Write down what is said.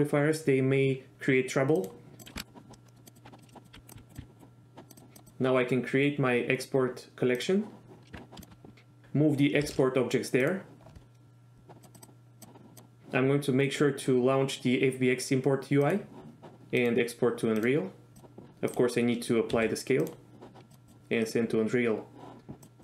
modifiers, they may create trouble. Now I can create my export collection, move the export objects there. I'm going to make sure to launch the FBX import UI and export to Unreal. Of course, I need to apply the scale and send to Unreal